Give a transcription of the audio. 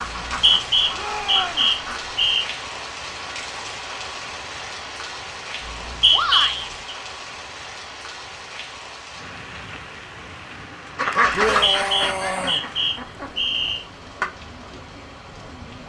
(no speech)